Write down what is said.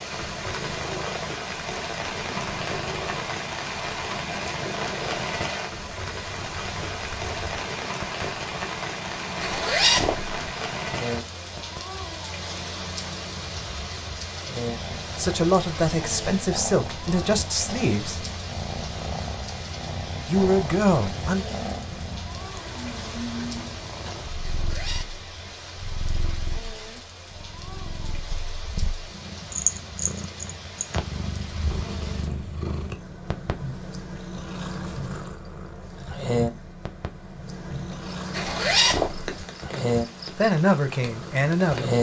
Such a lot of that expensive silk into just sleeves. You were a girl. Then another came, and another.